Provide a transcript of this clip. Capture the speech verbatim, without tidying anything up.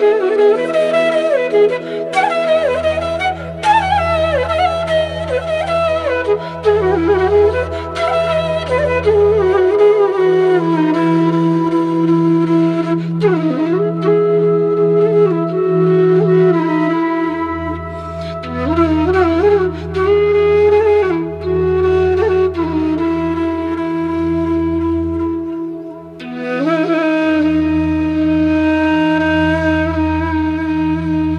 (no speech)